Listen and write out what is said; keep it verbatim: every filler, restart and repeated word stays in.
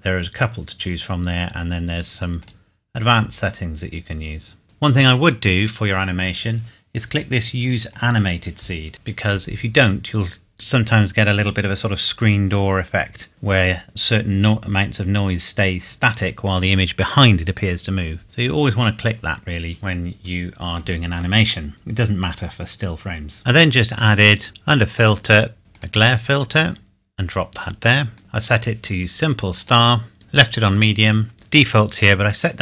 there is a couple to choose from there, and then there's some advanced settings that you can use. One thing I would do for your animation is click this use animated seed, because if you don't, you'll sometimes get a little bit of a sort of screen door effect where certain no amounts of noise stay static while the image behind it appears to move. So you always want to click that really when you are doing an animation. It doesn't matter for still frames. I then just added under filter a glare filter and dropped that there. I set it to simple star, left it on medium, defaults here, but I set